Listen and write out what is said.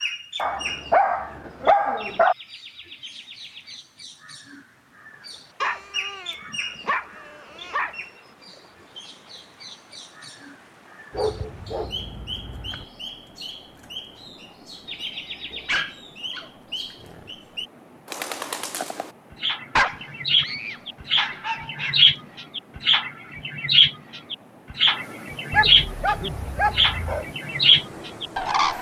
(no speech)